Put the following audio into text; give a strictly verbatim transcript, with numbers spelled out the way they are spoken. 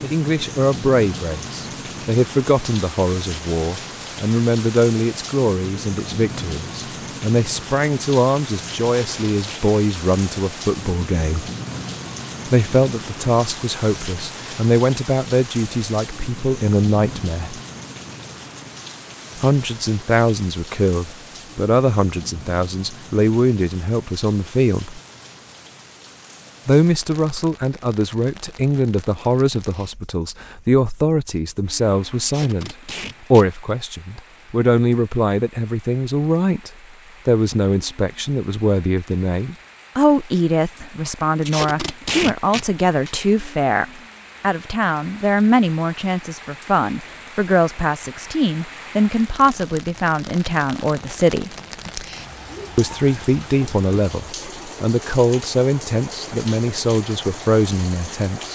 The English are a brave race. They had forgotten the horrors of war, and remembered only its glories and its victories, and they sprang to arms as joyously as boys run to a football game. They felt that the task was hopeless, and they went about their duties like people in a nightmare. Hundreds and thousands were killed, but other hundreds and thousands lay wounded and helpless on the field. Though Mister Russell and others wrote to England of the horrors of the hospitals, the authorities themselves were silent, or if questioned, would only reply that everything was all right. There was no inspection that was worthy of the name. "Oh, Edith," responded Nora, "you are altogether too fair. Out of town, there are many more chances for fun, for girls past sixteen, than can possibly be found in town or the city." It was three feet deep on a level, and the cold so intense that many soldiers were frozen in their tents.